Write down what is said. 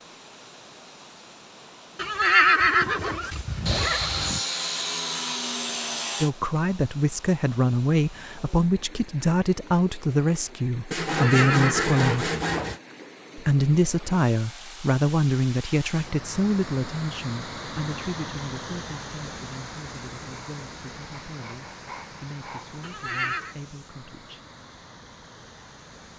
Joe cried that Whisker had run away, upon which Kit darted out to the rescue, and the animals followed. And in this attire, rather wondering that he attracted so little attention, and attributing the circumstances impossible of his birth to Papa Polly, he made his way to Ralph's able cottage.